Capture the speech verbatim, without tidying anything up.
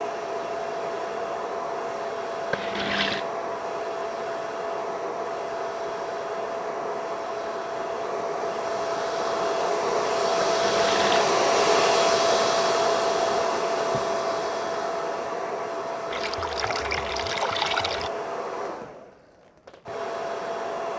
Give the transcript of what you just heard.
(no speech)